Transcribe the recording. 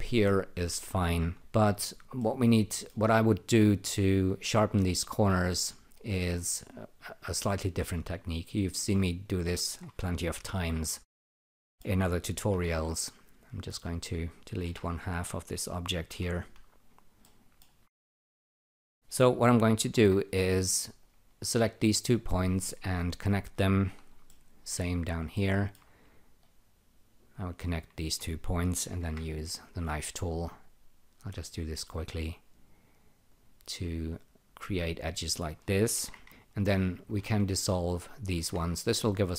here is fine. But what I would do to sharpen these corners is a slightly different technique. You've seen me do this plenty of times in other tutorials. I'm just going to delete 1/2 of this object here. So what I'm going to do is select these 2 points and connect them. Same down here. I would connect these 2 points and then use the knife tool. I'll just do this quickly to create edges like this. And then we can dissolve these ones. This will give us